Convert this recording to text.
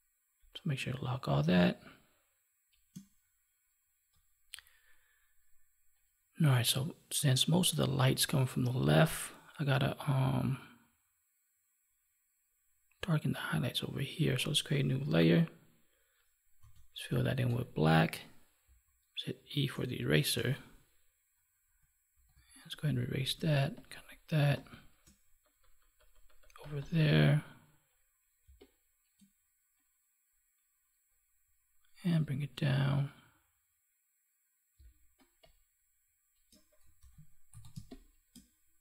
So make sure you lock all that. All right, so since most of the light's coming from the left, I gotta darken the highlights over here. So let's create a new layer. Let's fill that in with black. Let's hit E for the eraser. Let's go ahead and erase that, kind of like that. Over there. And bring it down.